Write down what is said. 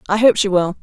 I hope she will.